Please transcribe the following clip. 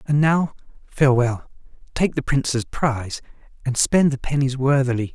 And now, farewell. Take the prince's prize, and spend the pennies worthily.